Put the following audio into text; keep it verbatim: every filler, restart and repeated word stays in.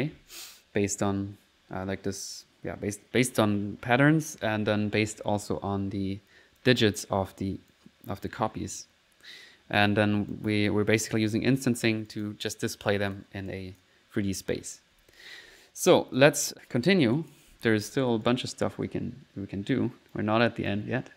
based on uh, like this, yeah, based based on patterns, and then based also on the digits of the of the copies. And then we, we're basically using instancing to just display them in a three D space. So let's continue. There's still a bunch of stuff we can we can do. We're not at the end yet.